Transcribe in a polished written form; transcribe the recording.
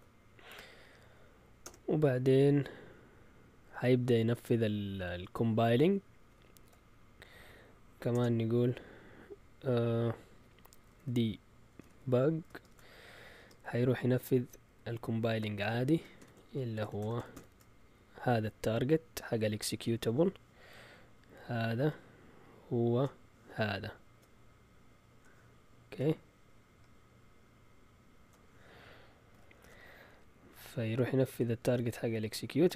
وبعدين هيبدأ ينفذ الكومبايلينج. كمان نقول دي باج، هيروح ينفذ الكومبايلينج عادي اللي هو هذا التارجت حق الاكسكيوتابل، هذا هو هذا. اوكي، فيروح ينفذ التارجت حق الاكسكيوتابل